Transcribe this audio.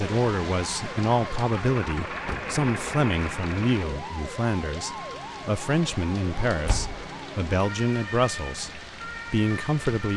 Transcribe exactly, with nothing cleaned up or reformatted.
That order was, in all probability, some Fleming from Lille in Flanders, a Frenchman in Paris, a Belgian at Brussels, being comfortably